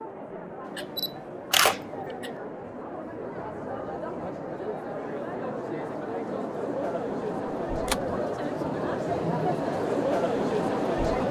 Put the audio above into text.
(no speech)